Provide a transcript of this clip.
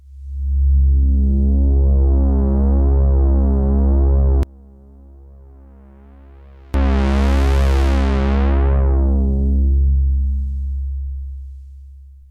(no speech)